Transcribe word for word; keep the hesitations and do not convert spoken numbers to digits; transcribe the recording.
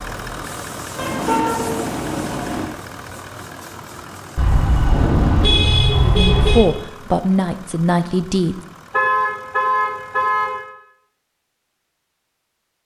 four. Bob Knights and Knightly Deeds.